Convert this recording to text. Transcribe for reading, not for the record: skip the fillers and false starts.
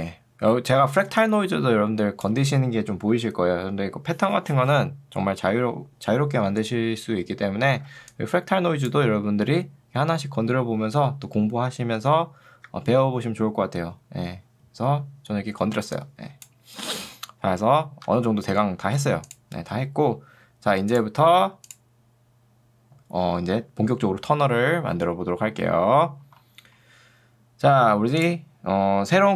제가 프랙탈 노이즈도 여러분들 건드시는 게 좀 보이실 거예요. 여러분들 그 패턴 같은 거는 정말 자유롭게 만드실 수 있기 때문에 프랙탈 노이즈도 여러분들이 하나씩 건드려 보면서 또 공부하시면서 배워보시면 좋을 것 같아요. 그래서 저는 이렇게 건드렸어요. 그래서 어느 정도 대강 다 했어요. 다 했고, 자 이제부터 이제 본격적으로 터널을 만들어 보도록 할게요. 자, 우리 새로운